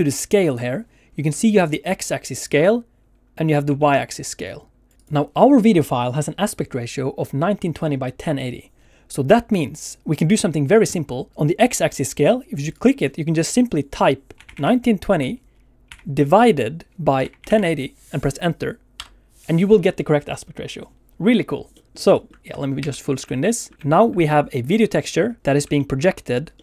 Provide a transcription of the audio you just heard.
to the scale here, you can see you have the x-axis scale and you have the y-axis scale. Now our video file has an aspect ratio of 1920 by 1080. So that means we can do something very simple. On the x-axis scale, if you click it, you can just simply type 1920 divided by 1080 and press enter, and you will get the correct aspect ratio. Really cool. So yeah, let me just full screen this. Now we have a video texture that is being projected